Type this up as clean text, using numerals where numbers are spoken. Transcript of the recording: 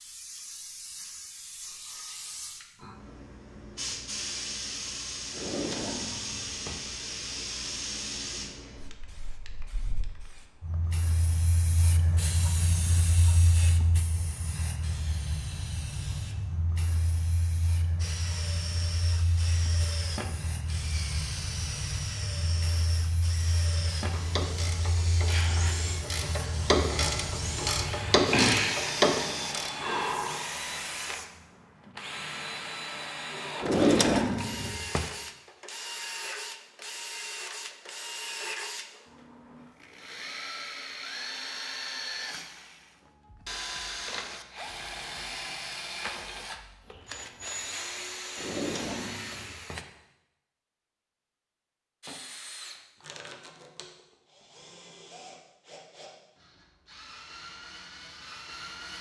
(no speech)